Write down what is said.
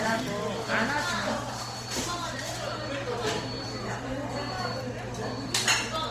(no speech)